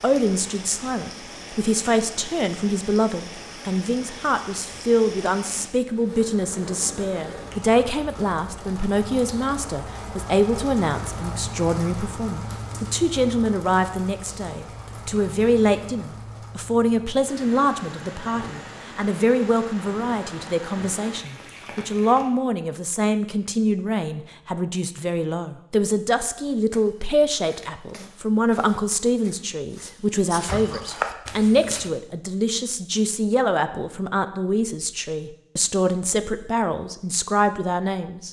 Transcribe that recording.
Odin stood silent, with his face turned from his beloved, and Ving's heart was filled with unspeakable bitterness and despair. The day came at last when Pinocchio's master was able to announce an extraordinary performance. The two gentlemen arrived the next day to a very late dinner, affording a pleasant enlargement of the party and a very welcome variety to their conversation, which a long morning of the same continued rain had reduced very low. There was a dusky little pear-shaped apple from one of Uncle Stephen's trees, which was our favourite, and next to it a delicious juicy yellow apple from Aunt Louisa's tree, stored in separate barrels inscribed with our names.